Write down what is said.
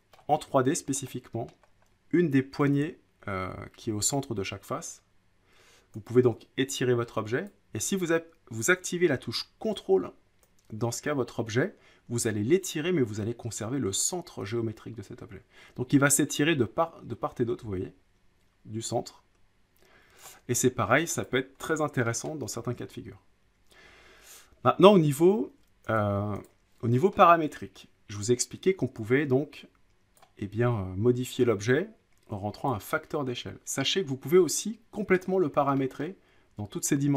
en 3D spécifiquement une des poignées qui est au centre de chaque face. Vous pouvez donc étirer votre objet. Et si vous activez la touche CTRL, dans ce cas, votre objet, vous allez l'étirer, mais vous allez conserver le centre géométrique de cet objet. Donc il va s'étirer de part et d'autre, vous voyez, du centre. Et c'est pareil, ça peut être très intéressant dans certains cas de figure. Maintenant, au niveau paramétrique, je vous ai expliqué qu'on pouvait donc modifier l'objet en rentrant un facteur d'échelle. Sachez que vous pouvez aussi complètement le paramétrer dans toutes ces dimensions.